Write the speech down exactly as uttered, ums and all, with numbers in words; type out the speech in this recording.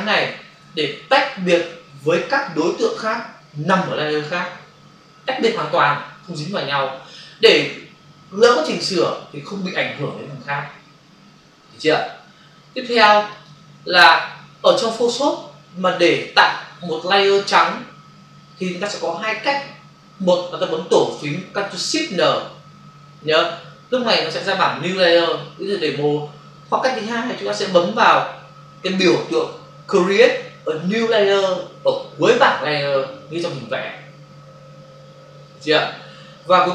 này để tách biệt với các đối tượng khác nằm ở layer khác, tách biệt hoàn toàn, không dính vào nhau, để lỡ có chỉnh sửa thì không bị ảnh hưởng đến thằng khác. Được chưa? Tiếp theo là ở trong Photoshop mà để tạo một layer trắng thì chúng ta sẽ có hai cách. Một là ta bấm tổ phím Ctrl Shift N, nhớ lúc này nó sẽ ra bảng New Layer, tức là demo. Hoặc cách thứ hai chúng ta sẽ bấm vào cái biểu tượng Create a New Layer ở cuối bảng layer như trong hình vẽ. Được chưa? Và